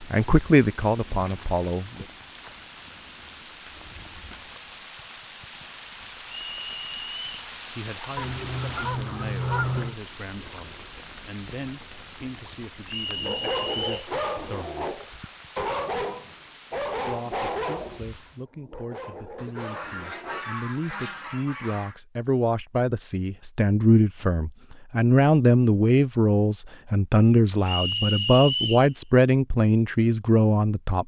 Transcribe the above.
And quickly they called upon Apollo. He had hired his secretary Maio to build his grand tower, and then came to see if the deed had been executed thoroughly. Rock of steep cliffs looking towards the Bithynian Sea, and beneath its smooth rocks, ever washed by the sea, stand rooted firm. And round them the wave rolls and thunders loud, but above, wide-spreading plane trees grow on the top.